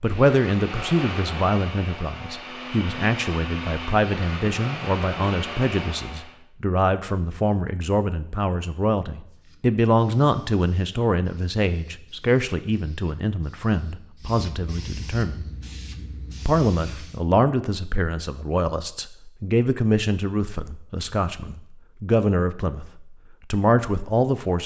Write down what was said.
But whether in the pursuit of this violent enterprise he was actuated by private ambition or by honest prejudices, derived from the former exorbitant powers of royalty, it belongs not to an historian of his age, scarcely even to an intimate friend, positively to determine. Parliament, alarmed at this appearance of the royalists, gave a commission to Ruthven, a Scotchman, governor of Plymouth, to march with all the force